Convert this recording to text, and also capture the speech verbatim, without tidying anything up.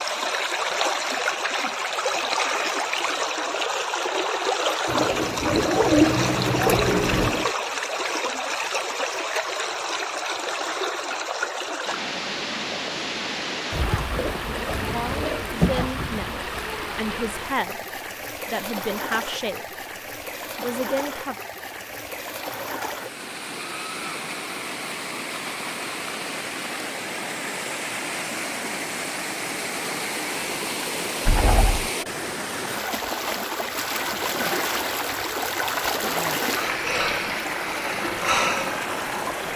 And his head, that had been half-shaved, was again covered.